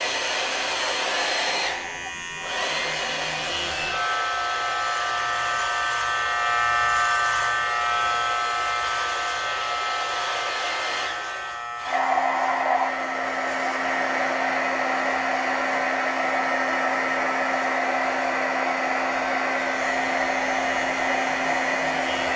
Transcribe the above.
(no speech)